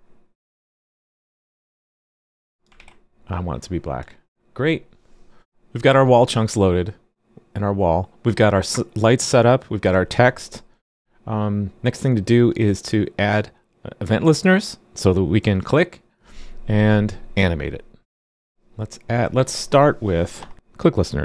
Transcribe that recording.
I want it to be black. Great. We've got our wall chunks loaded in our wall. We've got our lights set up. We've got our text. Next thing to do is to add event listeners so that we can click and animate it. Let's start with click listeners.